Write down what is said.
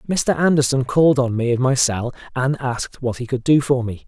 Mr. Anderson called on me in my cell and asked what he could do for me.